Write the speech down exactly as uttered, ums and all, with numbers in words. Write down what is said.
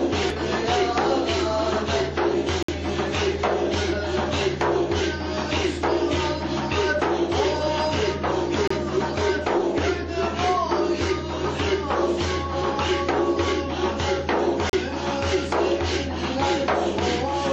(no speech)